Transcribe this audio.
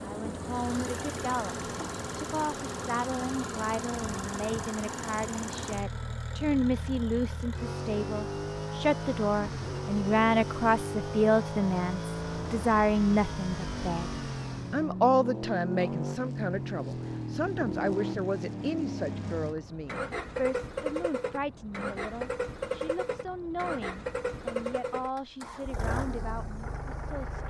I went home with a good gallop, took off the saddle and bridle and laid them in a cart in the shed, turned Missy loose into the stable, shut the door, and ran across the field to the manse, desiring nothing but bed. I'm all the time making some kind of trouble. Sometimes I wish there wasn't any such girl as me. First, the moon frightened me a little. She looked so knowing, and yet all she said around about me was so